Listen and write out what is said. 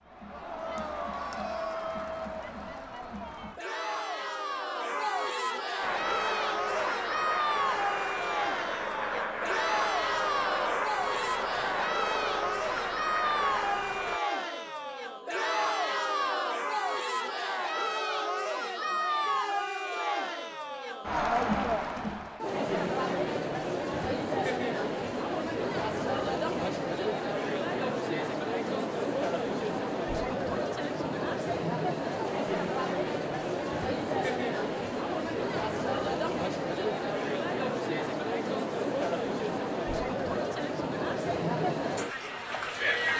(no speech)